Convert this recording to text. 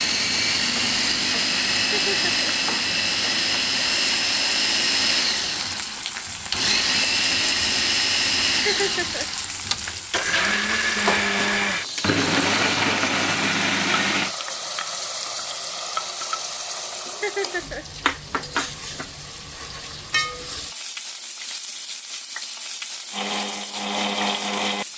(no speech)